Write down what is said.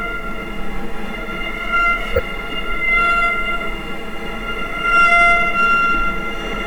(no speech)